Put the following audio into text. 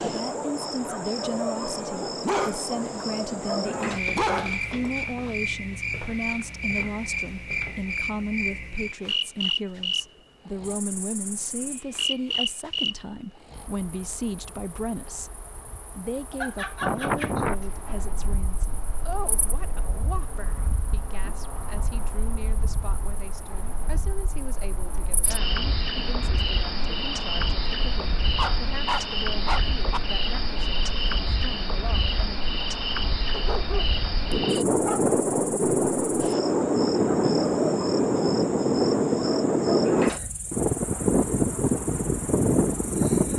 That instance of their generosity, the Senate granted them the honor of having funeral orations pronounced in the rostrum, in common with patriots and heroes. The Roman women saved the city a second time, when besieged by Brennus. They gave up all their gold as its ransom. "Oh, what a whopper!" he gasped as he drew near the spot where they stood. As soon as he was able to get around, he insisted on taking charge of the pavilion. Perhaps the boy feared that recklessness would come storming along